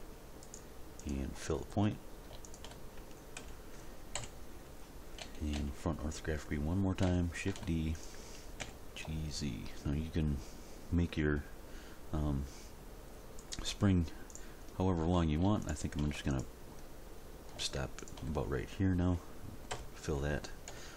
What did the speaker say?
and fillet point, and front orthographic one more time, Shift D, GZ. Now you can make your spring however long you want. I think I'm just gonna stop about right here now, fill that